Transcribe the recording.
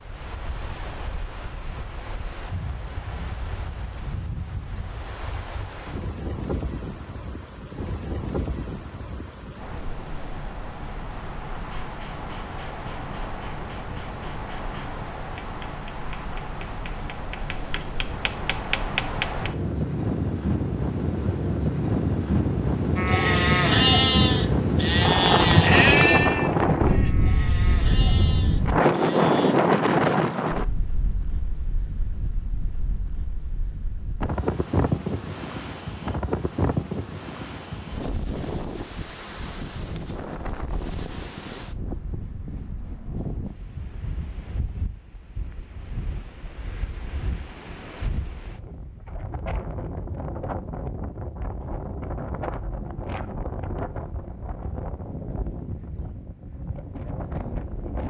(no speech)